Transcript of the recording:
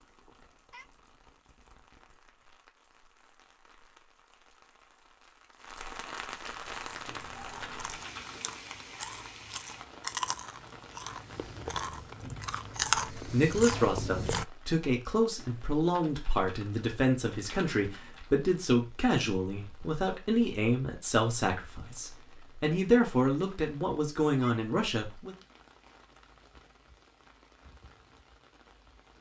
Nicholas Rostov took a close and prolonged part in the defense of his country, but did so casually, without any aim at self-sacrifice, and he therefore looked at what was going on in Russia with